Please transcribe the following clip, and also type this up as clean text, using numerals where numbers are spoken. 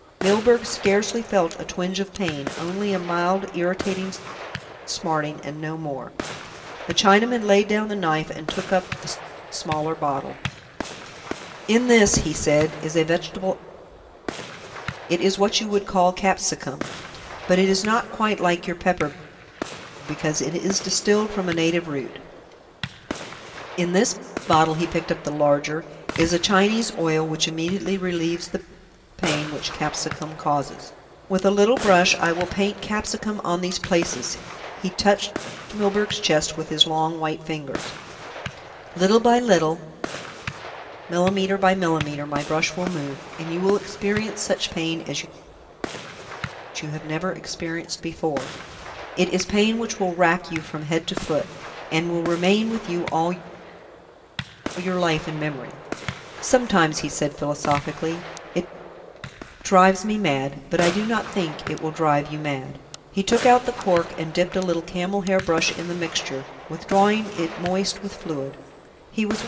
Milburgh scarcely felt a twinge of pain, only a mild irritating smarting, and no more. The Chinaman laid down the knife and took up the smaller bottle. "In this," he said, "is a vegetable. It is what you would call capsicum, but it is not quite like your pepper, because it is distilled from a native root. In this bottle," he picked up the larger, "is a Chinese oil which immediately relieves the pain which capsicum causes. With a little brush I will paint capsicum on these places." He touched Milburgh's chest with his long white fingers. "Little by little, millimetre by millimetre, my brush will move, and you will experience such pain as you have never experienced before. It is pain which will rack you from head to foot, and will remain with you all your life in memory. Sometimes," he said philosophically, "it drives me mad, but I do not think it will drive you mad." He took out the cork and dipped a little camel hair brush in the mixture, withdrawing it moist with fluid. He was